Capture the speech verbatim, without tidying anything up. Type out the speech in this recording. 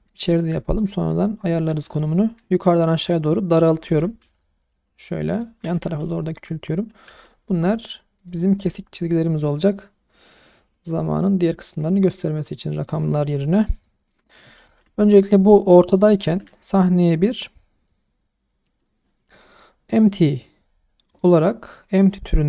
İçeride yapalım. Sonradan ayarlarız konumunu. Yukarıdan aşağıya doğru daraltıyorum. Şöyle yan tarafa doğru da küçültüyorum. Bunlar bizim kesik çizgilerimiz olacak. Zamanın diğer kısımlarını göstermesi için rakamlar yerine. Öncelikle bu ortadayken sahneye bir empty olarak empty türünde